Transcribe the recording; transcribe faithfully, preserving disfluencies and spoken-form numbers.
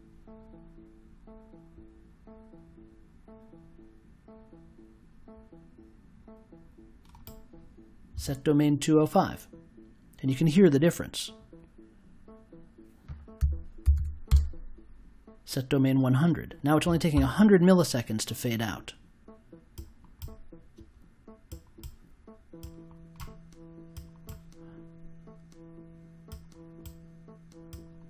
Set domain two oh five. And you can hear the difference. Set domain one hundred. Now it's only taking one hundred milliseconds to fade out.